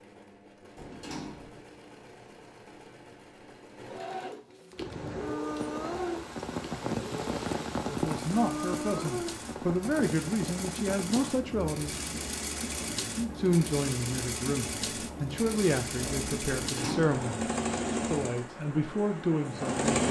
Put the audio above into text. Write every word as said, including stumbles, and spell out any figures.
It's not her cousin, for the very good reason that she has no such relatives. He soon joined them near the groom, and shortly after they prepared for the ceremony, the lights, and before doing so,